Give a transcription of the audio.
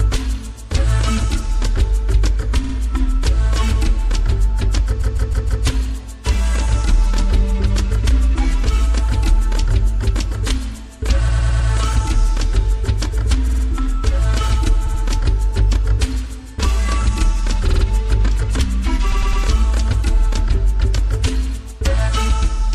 (no speech)